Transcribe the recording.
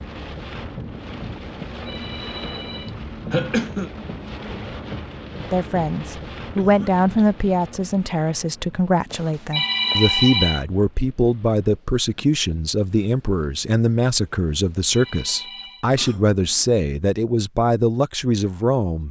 Their friends, who went down from the piazzas and terraces to congratulate them. The Thebaid were peopled by the persecutions of the emperors and the massacres of the circus. I should rather say that it was by the luxuries of Rome